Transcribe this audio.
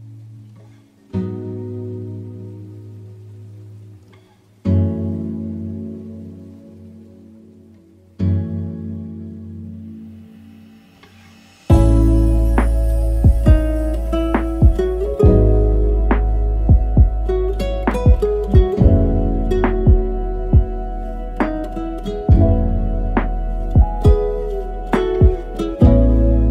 (no speech)